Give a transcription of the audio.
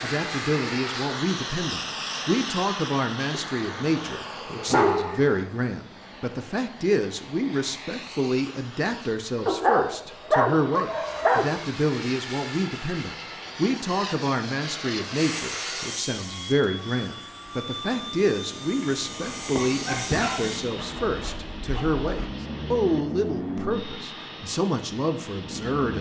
Adaptability is what we depend on. We talk of our mastery of nature, which sounds very grand. But the fact is, we respectfully adapt ourselves first to her ways. Adaptability is what we depend on. We talk of our mastery of nature, which sounds very grand. But the fact is, we respectfully adapt ourselves first to her ways. Oh, little purpose, and so much love for absurd